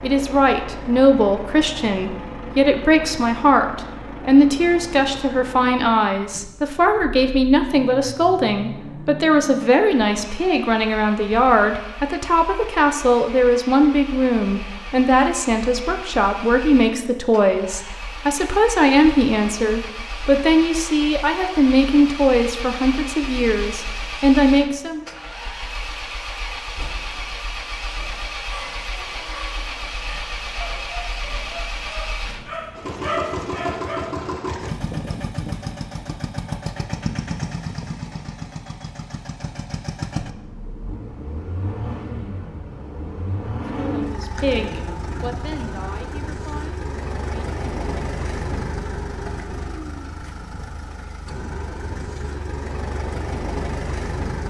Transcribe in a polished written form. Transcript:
It is right, noble, Christian, yet it breaks my heart." And the tears gushed to her fine eyes. "The farmer gave me nothing but a scolding. But there was a very nice pig running around the yard. At the top of the castle there is one big room, and that is Santa's workshop, where he makes the toys." "I suppose I am," he answered. "But then you see, I have been making toys for hundreds of years, and I make some..." "Pig. What then, die?" he replied.